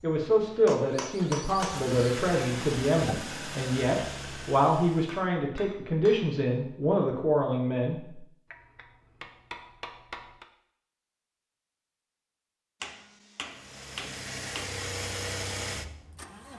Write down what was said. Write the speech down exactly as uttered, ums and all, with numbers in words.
It was so still that it seemed impossible that a tragedy could be imminent. And yet, while he was trying to take the conditions in, one of the quarreling men